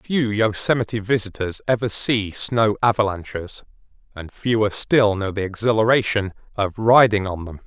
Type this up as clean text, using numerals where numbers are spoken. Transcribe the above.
Few Yosemite visitors ever see snow avalanches, and fewer still know the exhilaration of riding on them.